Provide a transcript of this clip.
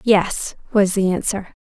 "Yes," was the answer.